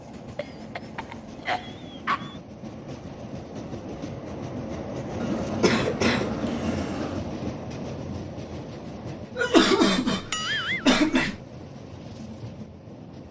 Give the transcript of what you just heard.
(no speech)